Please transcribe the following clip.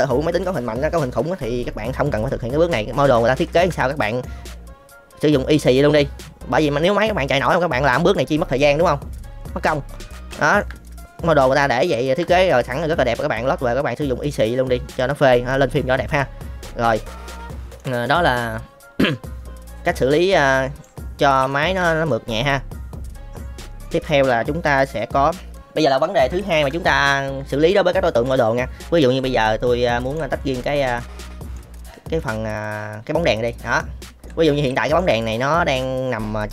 sở hữu máy tính cấu hình mạnh, cấu hình khủng thì các bạn không cần phải thực hiện cái bước này. Cái model người ta thiết kế làm sao các bạn sử dụng easy luôn đi, bởi vì mà nếu máy các bạn chạy nổi không, các bạn làm bước này chi mất thời gian đúng không, mất công đó. Model người ta để vậy thiết kế rồi sẵn rất là đẹp, các bạn load về các bạn sử dụng easy luôn đi cho nó phê, lên phim cho đẹp ha. Rồi đó là cách xử lý cho máy nó mượt nhẹ ha. Tiếp theo là chúng ta sẽ có, bây giờ là vấn đề thứ hai mà chúng ta xử lý đối với các đối tượng model nha. Ví dụ như bây giờ tôi muốn tách riêng cái phần cái bóng đèn đi đó. Ví dụ như hiện tại cái bóng đèn này nó đang nằm